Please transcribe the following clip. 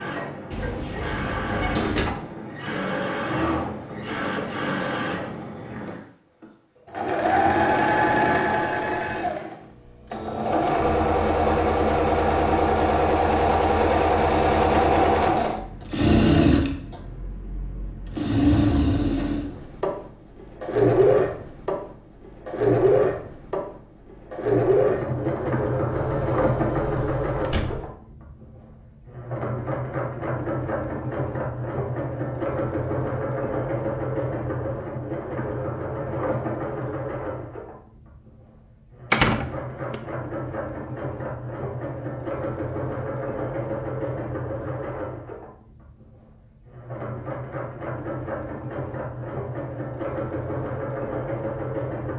(no speech)